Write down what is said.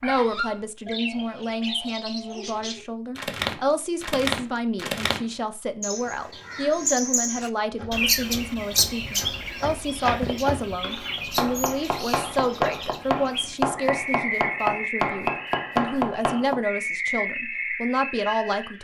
No, replied Mr. Dinsmore, laying his hand on his little daughter's shoulder. Elsie's place is by me, and she shall sit nowhere else. The old gentleman had alighted while Mr. Dinsmore was speaking. Elsie saw that he was alone, and the relief was so great that for once she scarcely heeded her father's rebuke, and who, as he never notices children, will not be at all likely to